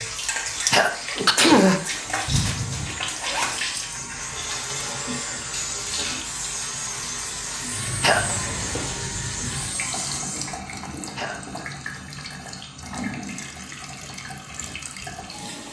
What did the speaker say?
(no speech)